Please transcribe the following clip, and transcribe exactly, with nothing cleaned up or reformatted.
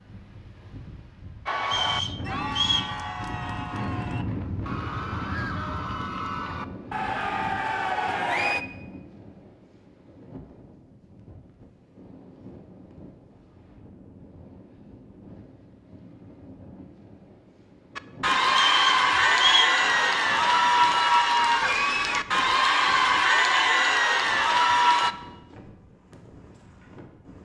(no speech)